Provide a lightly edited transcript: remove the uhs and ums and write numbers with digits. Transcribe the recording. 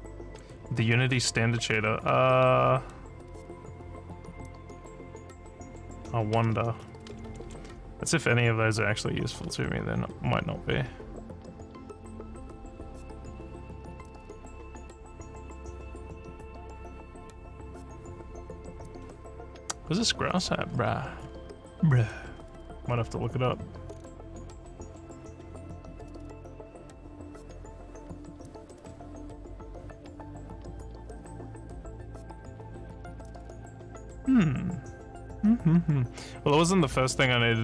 The Unity standard shader. I wonder. That's if any of those are actually useful to me, then it might not be. Where's this grass at, bruh? Bruh. Might have to look it up. Well, it wasn't the first thing I needed